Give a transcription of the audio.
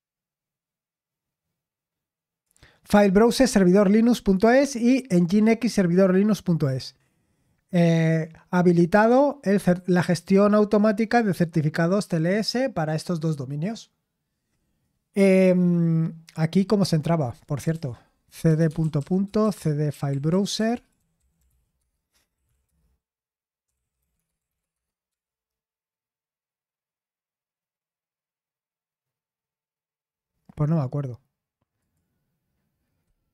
FileBrowser servidorlinux.es y Nginx servidorlinux.es. Habilitado la gestión automática de certificados TLS para estos dos dominios. Aquí cómo se entraba, por cierto. cd ... cd FileBrowser. Pues no me acuerdo.